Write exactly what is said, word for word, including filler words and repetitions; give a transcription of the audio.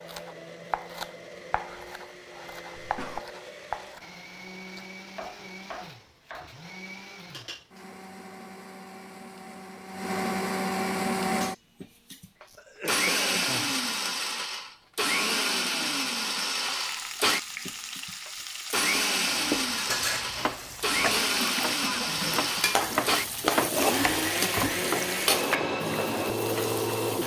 (no speech)